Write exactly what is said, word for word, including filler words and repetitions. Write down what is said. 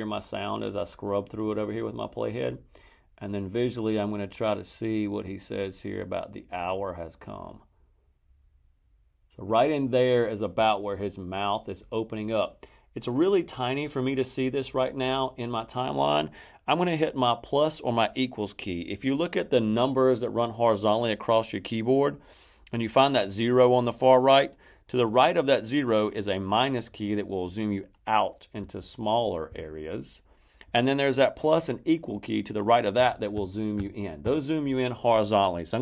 hear my sound as I scrub through it over here with my playhead. And then visually, I'm going to try to see what he says here about the hour has come. So right in there is about where his mouth is opening up. It's really tiny for me to see this right now in my timeline. I'm going to hit my plus or my equals key. If you look at the numbers that run horizontally across your keyboard, and you find that zero on the far right, to the right of that zero is a minus key that will zoom you out into smaller areas. And then there's that plus and equal key to the right of that that will zoom you in. Those zoom you in horizontally. So